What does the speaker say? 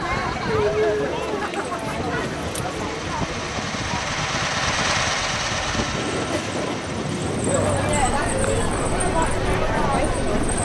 (no speech)